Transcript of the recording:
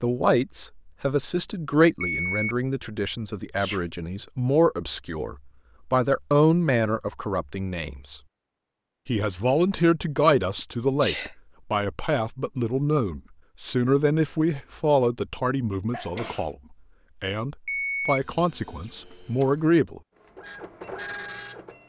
The whites have assisted greatly in rendering the traditions of the Aborigines more obscure by their own manner of corrupting names. He has volunteered to guide us to the lake by a path but little known, sooner than if we followed the tardy movements of the column, and, by consequence, more agreeably.